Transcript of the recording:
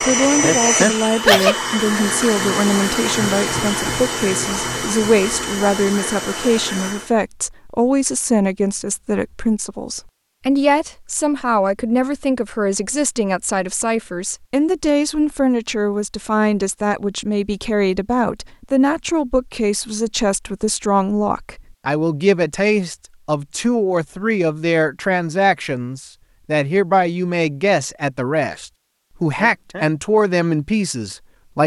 Adorning the walls of a library and then conceal the ornamentation by expensive bookcases is a waste or rather a misapplication of effects, always a sin against aesthetic principles. And yet, somehow I could never think of her as existing outside of ciphers. In the days when furniture was defined as that which may be carried about, the natural bookcase was a chest with a strong lock. I will give a taste of 2 or 3 of their transactions, that hereby you may guess at the rest, who hacked and tore them in pieces,